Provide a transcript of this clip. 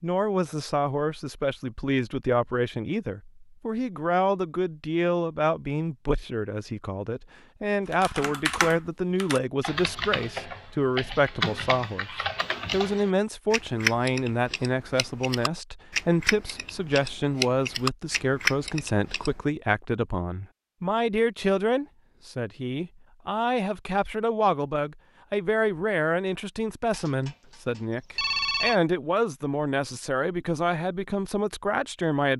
Nor was the Sawhorse especially pleased with the operation either, for he growled a good deal about being butchered, as he called it, and afterward declared that the new leg was a disgrace to a respectable Sawhorse. There was an immense fortune lying in that inaccessible nest, and Tip's suggestion was, with the Scarecrow's consent, quickly acted upon. "My dear children," said he, "I have captured a Wogglebug, a very rare and interesting specimen," said Nick. "And it was the more necessary because I had become somewhat scratched during my